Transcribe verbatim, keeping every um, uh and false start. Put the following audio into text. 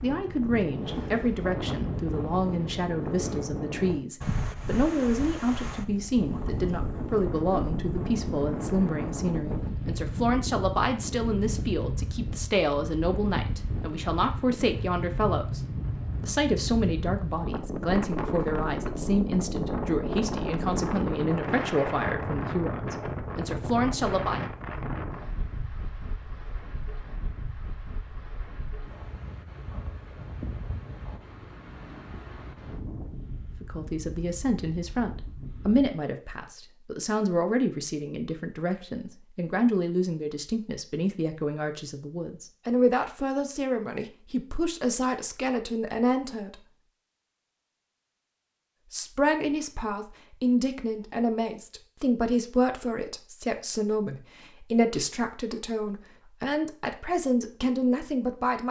The eye could range in every direction through the long and shadowed vistas of the trees, but nowhere was any object to be seen that did not properly belong to the peaceful and slumbering scenery. And Sir Florence shall abide still in this field to keep the stale as a noble knight, and we shall not forsake yonder fellows. The sight of so many dark bodies glancing before their eyes at the same instant drew a hasty and consequently an ineffectual fire from the Hurons. And Sir Florence shall abide. Difficulties of the ascent in his front. A minute might have passed, but the sounds were already receding in different directions, and gradually losing their distinctness beneath the echoing arches of the woods. And without further ceremony, he pushed aside a skeleton and entered. Sprang in his path, indignant and amazed. "Think but his word for it," said Sir Norman, in a distracted tone, "and at present can do nothing but bide my